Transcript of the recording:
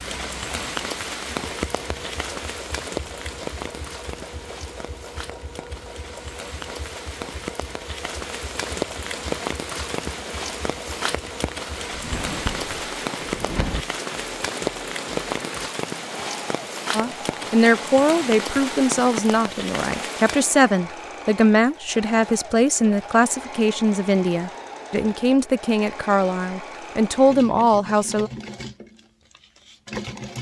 In their quarrel, they proved themselves not in the right. Chapter 7. The Gamache should have his place in the classifications of India, and came to the king at Carlisle, and told him all how Sir